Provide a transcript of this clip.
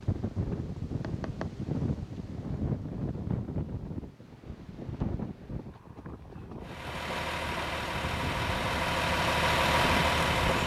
(no speech)